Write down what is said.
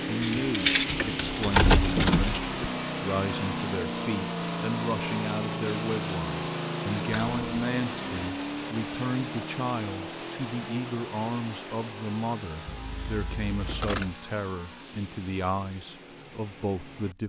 "Indeed!" exclaimed the women, rising to their feet and rushing out of their wigwam. And gallant Manstin returned the child to the eager arms of the mother. There came a sudden terror into the eyes of both the